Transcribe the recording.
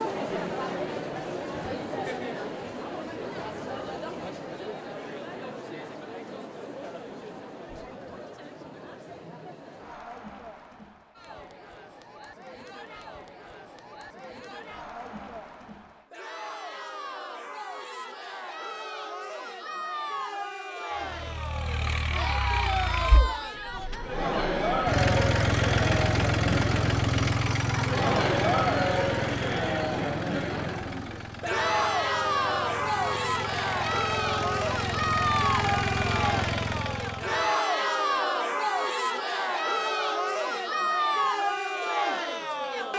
(no speech)